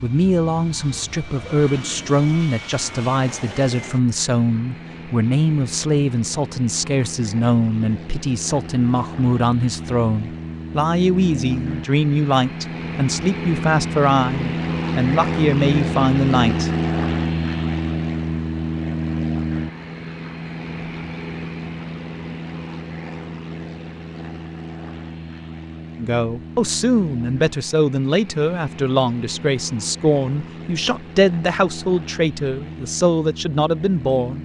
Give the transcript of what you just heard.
with me along some strip of herbage strown that just divides the desert from the sown, where name of slave and sultan scarce is known, and pity Sultan Mahmud on his throne. Lie you easy, dream you light, and sleep you fast for aye, and luckier may you find the night. Go. Oh, soon, and better so than later, after long disgrace and scorn, you shot dead the household traitor, the soul that should not have been born.